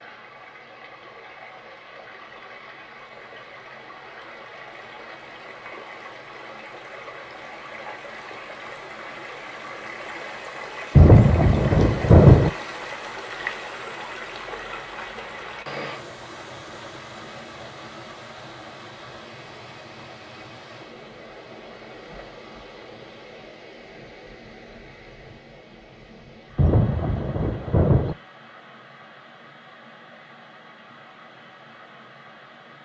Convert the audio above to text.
(no speech)